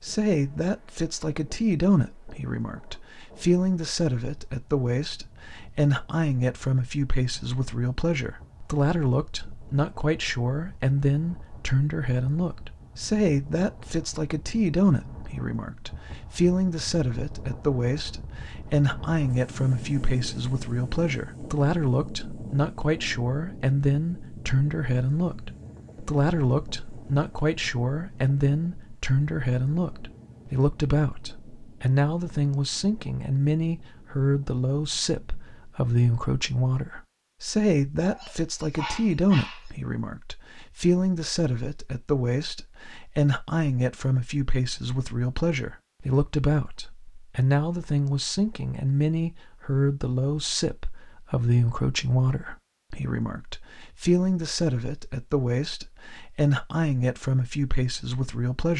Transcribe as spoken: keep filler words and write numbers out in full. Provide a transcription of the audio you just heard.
"Say, that fits like a T, don't it?" he remarked, feeling the set of it at the waist, and eyeing it from a few paces with real pleasure. The latter looked, not quite sure, and then turned her head and looked. "Say, that fits like a T, don't it?" he remarked, feeling the set of it at the waist, and eyeing it from a few paces with real pleasure. The latter looked, not quite sure, and then turned her head and looked. The latter looked, not quite sure, and then turned her head and looked. They looked about, and now the thing was sinking, and Minnie heard the low sip of the encroaching water. "Say, that fits like a T, don't it?" he remarked, feeling the set of it at the waist, and eyeing it from a few paces with real pleasure. They looked about, and now the thing was sinking, and Minnie heard the low sip of the encroaching water. He remarked, feeling the set of it at the waist, and eyeing it from a few paces with real pleasure.